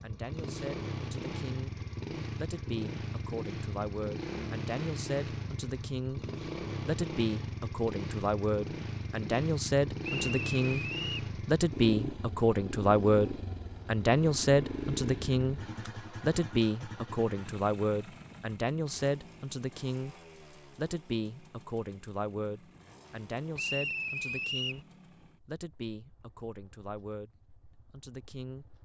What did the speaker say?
And Daniel said unto the king, Let it be according to thy word. And Daniel said unto the king, Let it be according to thy word. And Daniel said unto the king, Let it be according to thy word. And Daniel said unto the king, Let it be according to thy word. And Daniel said unto the king, Let it be according to thy word. And Daniel said unto the king, Let it be according to thy word. Unto the king,